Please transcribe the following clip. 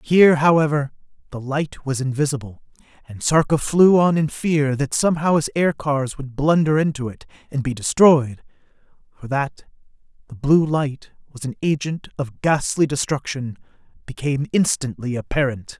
Here, however, the light was invisible, and Sarka flew on in fear that somehow his air cars would blunder into it and be destroyed, for that the blue light was an agent of ghastly destruction became instantly apparent.